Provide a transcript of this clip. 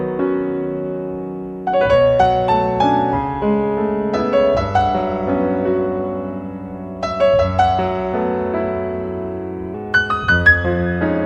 (no speech)